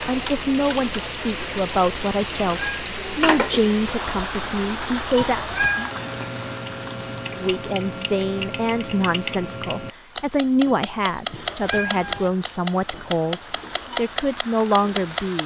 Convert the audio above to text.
and with no one to speak to about what I felt. No Jane to comfort me and say that weak and vain and nonsensical, as I knew I had, t'other had grown somewhat cold. There could no longer be